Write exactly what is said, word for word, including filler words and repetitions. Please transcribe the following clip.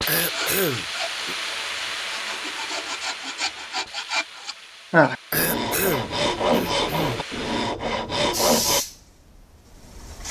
Ah.